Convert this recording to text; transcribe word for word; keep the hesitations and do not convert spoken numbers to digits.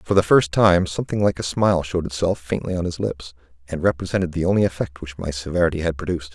For the first time, something like a smile showed itself faintly on his lips, and represented the only effect which my severity had produced.